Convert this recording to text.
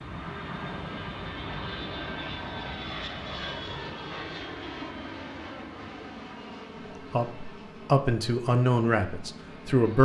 Up into unknown rapids through a